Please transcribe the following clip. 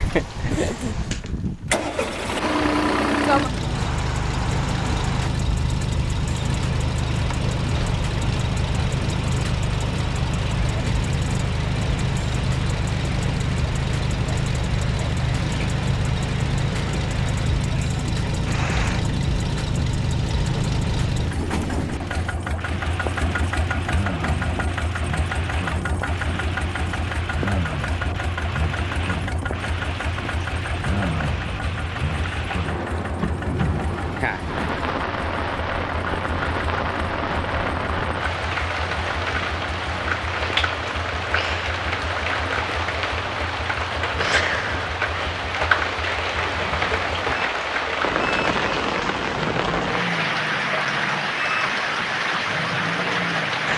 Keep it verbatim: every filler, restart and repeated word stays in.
Come.